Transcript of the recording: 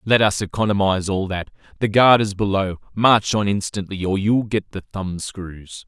Let us economize all that. The guard is below. March on instantly, or you'll get the thumb screws.